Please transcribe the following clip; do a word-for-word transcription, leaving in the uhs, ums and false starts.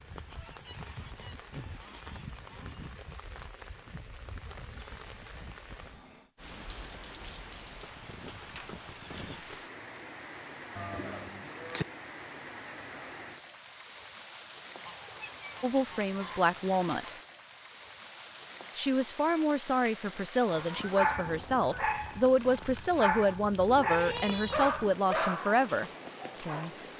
Oval frame of black walnut. She was far more sorry for Priscilla than she was for herself, though it was Priscilla who had won the lover, and herself who had lost him forever.